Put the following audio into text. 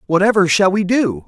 Whatever shall we do?